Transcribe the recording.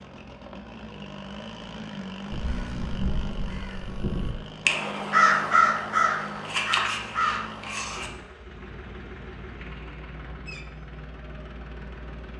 (no speech)